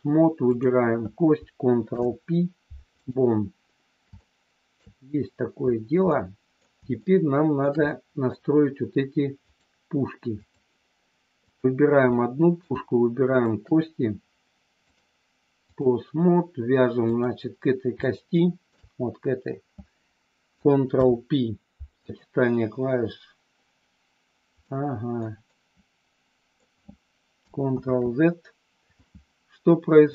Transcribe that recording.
Мод выбираем кость, Ctrl-P, Bone. Есть такое дело. Теперь нам надо настроить вот эти пушки. Выбираем одну пушку, выбираем кости. Pose Mode, вяжем, значит, к этой кости, вот к этой. Ctrl-P, сочетание клавиш. Ага. Ctrl-Z. Что происходит?